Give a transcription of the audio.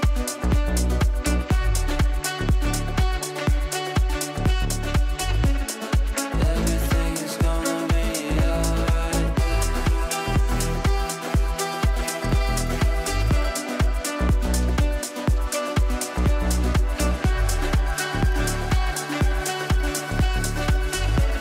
(no speech)